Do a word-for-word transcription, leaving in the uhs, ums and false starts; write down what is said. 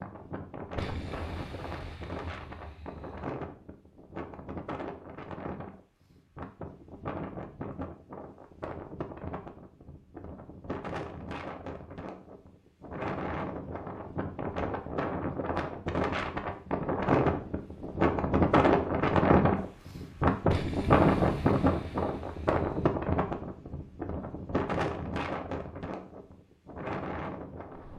(no speech)